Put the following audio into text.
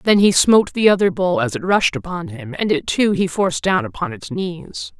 Then he smote the other bull as it rushed upon him, and it too he forced down upon its knees.